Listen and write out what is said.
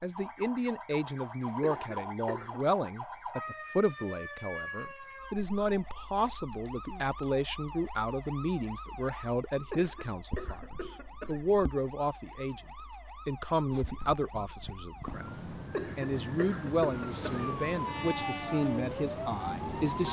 As the Indian agent of New York had a log dwelling at the foot of the lake, however, it is not impossible that the appellation grew out of the meetings that were held at his council farms. The war drove off the agent, in common with the other officers of the crown, and his rude dwelling was soon abandoned. Which the scene met his eye is